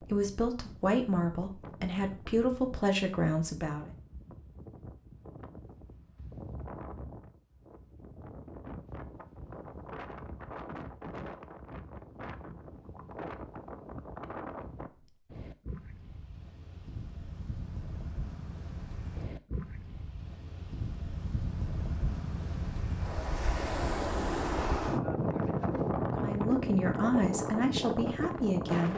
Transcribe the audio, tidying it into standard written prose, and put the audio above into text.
It was built of white marble and had beautiful pleasure grounds about it. Kind look in your eyes, and I shall be happy again.